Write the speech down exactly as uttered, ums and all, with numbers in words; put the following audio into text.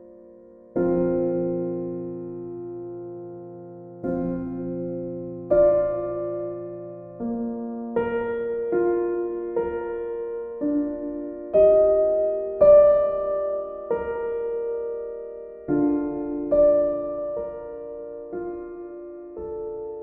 (no speech)